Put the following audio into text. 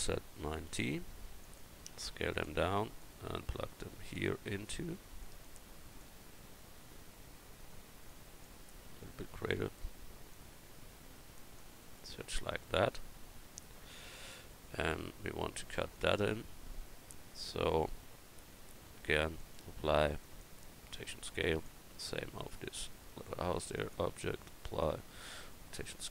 set 90, scale them down and plug them here into. A little bit greater. Such like that. And we want to cut that in. So again, apply rotation scale, same of this little house there, object, apply rotation